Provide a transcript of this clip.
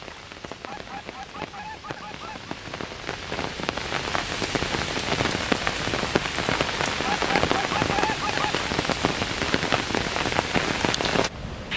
(no speech)